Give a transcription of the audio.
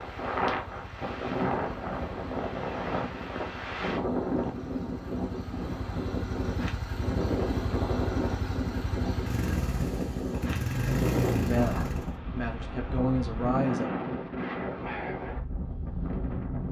Matters kept going as a rise.